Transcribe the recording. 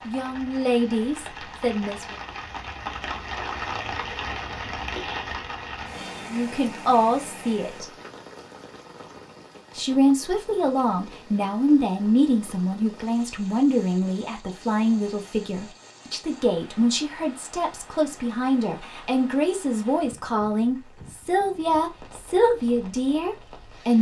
"Young ladies," said Miss White, "you can all see it." She ran swiftly along, now and then meeting someone who glanced wonderingly at the flying little figure. She reached the gate when she heard steps close behind her, and Grace's voice calling, "Sylvia, Sylvia, dear!"